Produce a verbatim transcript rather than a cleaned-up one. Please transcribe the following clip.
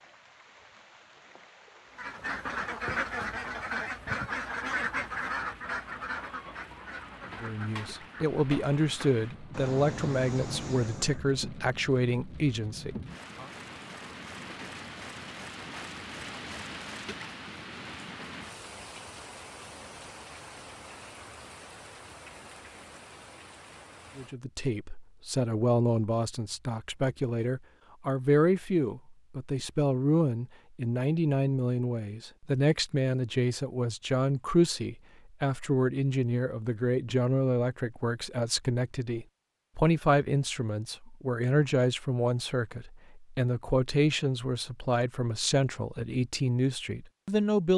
It will be understood that electromagnets were the ticker's actuating agency. Of the tape, said a well-known Boston stock speculator, are very few, but they spell ruin in ninety-nine million ways. The next man adjacent was John Crucy, afterward engineer of the great General Electric Works at Schenectady. Twenty-five instruments were energized from one circuit, and the quotations were supplied from a central at eighteen New Street. The nobility